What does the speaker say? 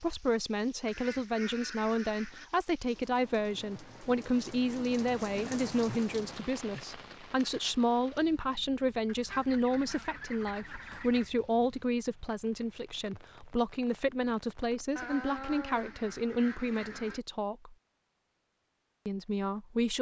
Prosperous men take a little vengeance now and then, as they take a diversion, when it comes easily in their way and is no hindrance to business. And such small, unimpassioned revenges have an enormous effect in life, running through all degrees of pleasant infliction, blocking the fit men out of places and blackening characters in unpremeditated talk. We shall